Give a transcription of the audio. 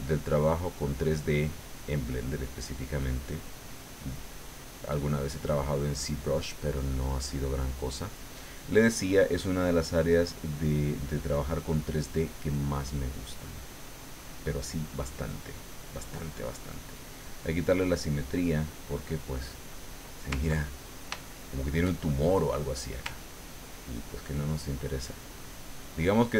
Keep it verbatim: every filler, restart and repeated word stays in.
del trabajo con tres D en Blender específicamente. Alguna vez he trabajado en ZBrush, pero no ha sido gran cosa. Le decía, es una de las áreas de, de trabajar con tres D que más me gustan, pero así bastante, bastante, bastante. Hay que quitarle la simetría porque pues se mira como que tiene un tumor o algo así acá, y pues que no nos interesa. Digamos que